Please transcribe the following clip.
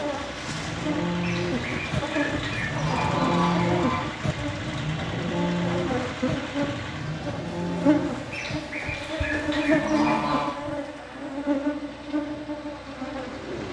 (no speech)